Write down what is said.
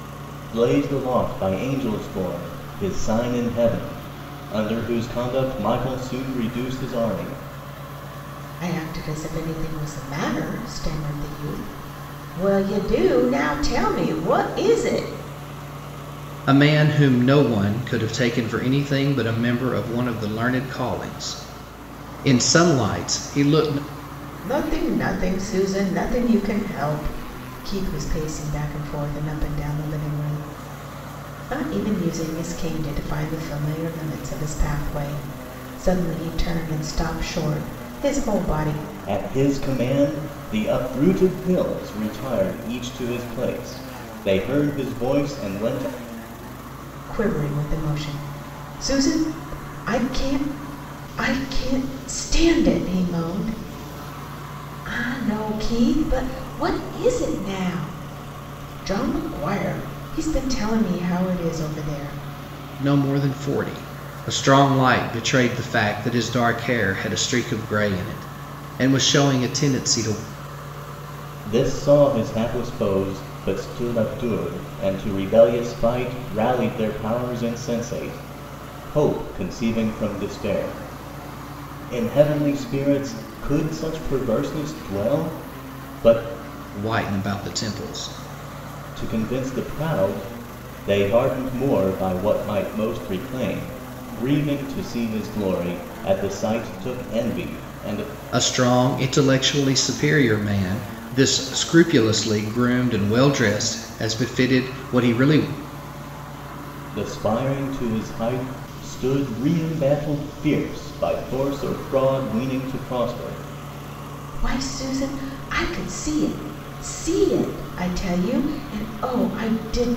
blazed aloft by angels borne, his sign in heaven, under whose conduct Michael soon reduced his army. I acted as if anything was the matter, stammered the youth. Well, you do. Now tell me, what is it? A man whom no one could have taken for anything but a member of one of the learned callings. In some lights, he looked... Nothing, Susan. Nothing you can help. Keith was pacing back and forth and up and down the living room, not even using his cane to define the familiar limits of his pathway. Suddenly he turned and stopped short, his whole body. At his command, the uprooted hills retired each to his place. They heard his voice and went quivering with emotion. Susan, I can't stand it, he moaned. I know, Keith, but what is it now? John McGuire, he's been telling me how it is over there. No more than 40. A strong light betrayed the fact that his dark hair had a streak of gray in it, and was showing a tendency to... This saw his hapless foes, but stood updood, and to rebellious fight rallied their powers insensate, hope conceiving from despair. In heavenly spirits could such perverseness dwell? But whiten about the temples. To convince the proud, they hardened more by what might most reclaim, grieving to see his glory, at the sight took envy, and a strong, intellectually superior man, this scrupulously groomed and well-dressed, as befitted what he really... Aspiring to his height, stood re-embattled fierce, by force or fraud meaning to prosper. Why, Susan, I could see it, I tell you, and oh, I did